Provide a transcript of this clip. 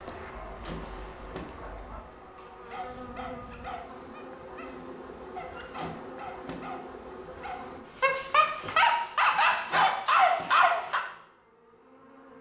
(no speech)